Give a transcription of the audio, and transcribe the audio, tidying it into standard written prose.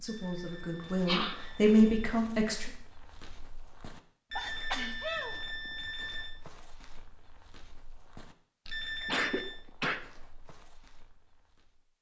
principles of goodwill, they may become extreme.